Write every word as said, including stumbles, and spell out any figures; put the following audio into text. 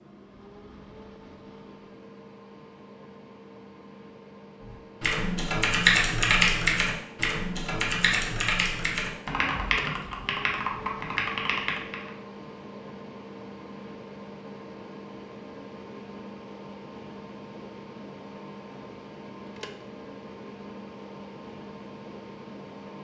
(no speech)